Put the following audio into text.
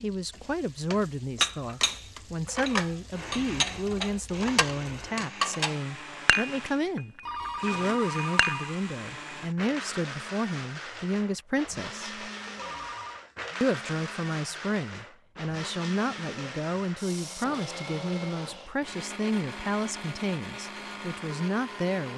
He was quite absorbed in these thoughts when suddenly a bee flew against the window and tapped, saying, "Let me come in." He rose and opened the window, and there stood before him the youngest princess. "You have drunk from my spring, and I shall not let you go until you promise to give me the most precious thing your palace contains, which was not there